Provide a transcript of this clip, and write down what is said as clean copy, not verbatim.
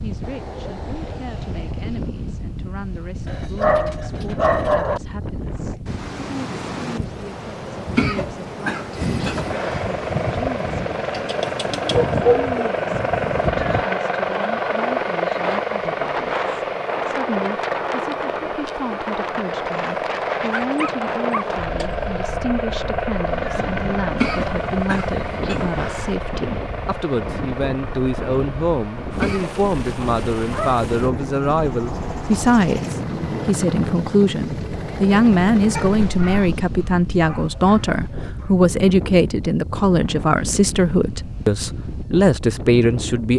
He's rich and won't care to make enemies and to run the risk of ruining his fortune and his happiness. Suddenly, as if a happy thought had occurred to her, he ran to the oratory and extinguished the candles and the lamp that had been lighted for Vara's safety. Afterwards, he went to his own home and informed his mother and father of his arrival. Besides, he said in conclusion, the young man is going to marry Capitan Tiago's daughter, who was educated in the college of our sisterhood. Yes, lest his parents should be